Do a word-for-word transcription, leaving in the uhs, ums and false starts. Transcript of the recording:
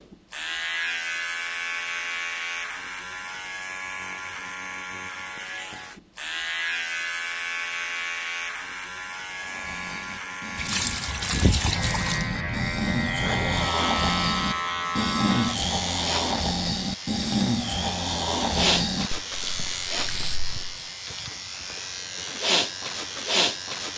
(no speech)